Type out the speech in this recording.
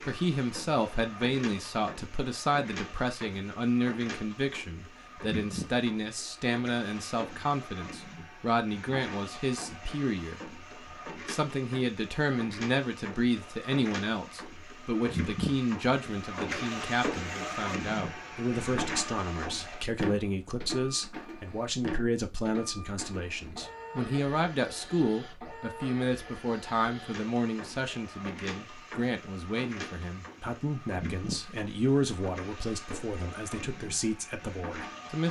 for he himself had vainly sought to put aside the depressing and unnerving conviction that in steadiness, stamina, and self-confidence, Rodney Grant was his superior, something he had determined never to breathe to anyone else, but which the keen judgment of the team captain had found out. They were the first astronomers, calculating eclipses and watching the periods of planets and constellations. When he arrived at school, a few minutes before time for the morning session to begin, Grant was waiting for him. Cotton napkins and ewers of water were placed before them as they took their seats at the board. To